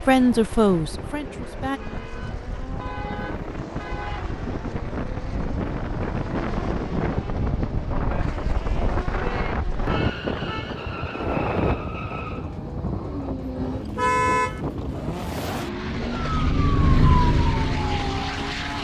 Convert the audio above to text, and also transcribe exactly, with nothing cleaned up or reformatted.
Friends or foes, French or Spanish.